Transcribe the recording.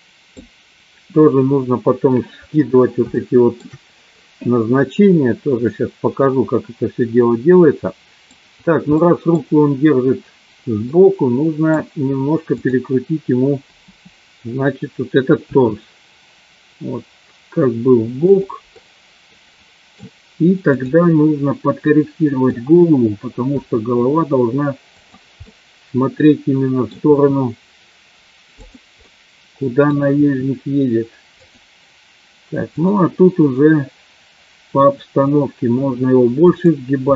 Тоже нужно потом скидывать вот эти вот назначения. Тоже сейчас покажу, как это все дело делается. Так, ну раз руку он держит сбоку, нужно немножко перекрутить ему, значит, вот этот торс. Вот, как бы в бок. И тогда нужно подкорректировать голову, потому что голова должна смотреть именно в сторону, куда наездник едет. Так, ну а тут уже по обстановке можно его больше сгибать.